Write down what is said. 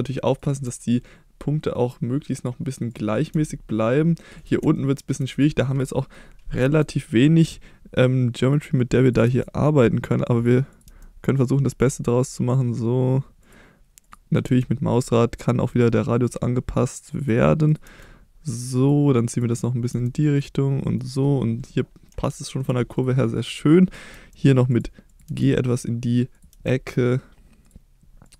natürlich aufpassen, dass die Punkte auch möglichst noch ein bisschen gleichmäßig bleiben. Hier unten wird es ein bisschen schwierig, da haben wir jetzt auch relativ wenig Geometry, mit der wir da hier arbeiten können, aber wir können versuchen, das Beste daraus zu machen. So, natürlich mit Mausrad kann auch wieder der Radius angepasst werden. So, dann ziehen wir das noch ein bisschen in die Richtung und so, und hier passt es schon von der Kurve her sehr schön. Hier noch mit G etwas in die Ecke